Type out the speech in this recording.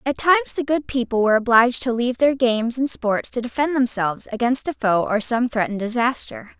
At times the good people were obliged to leave their games and sports to defend themselves against a foe or some threatened disaster.